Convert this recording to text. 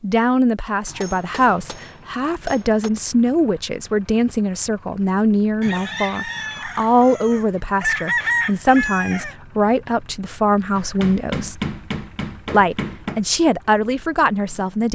Down in the pasture by the house, 6 snow witches were dancing in a circle, now near, now far, all over the pasture, and sometimes right up to the farmhouse windows. Light, and she had utterly forgotten herself in the